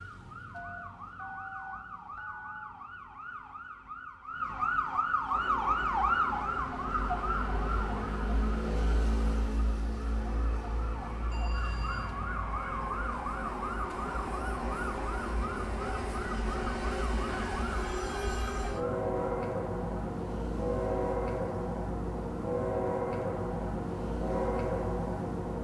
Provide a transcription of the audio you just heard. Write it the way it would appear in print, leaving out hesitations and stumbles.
(no speech)